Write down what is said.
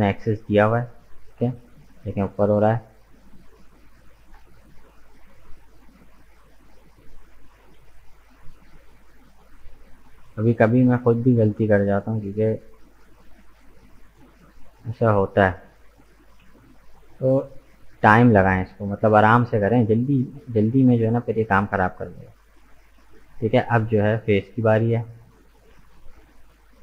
Access दिया हुआ है, ठीक है, देखें ऊपर हो रहा है। कभी कभी मैं खुद भी गलती कर जाता हूँ क्योंकि ऐसा होता है, तो टाइम लगाएं इसको, मतलब आराम से करें, जल्दी में जो है ना फिर ये काम ख़राब कर देगा। ठीक है, अब जो है फेस की बारी है।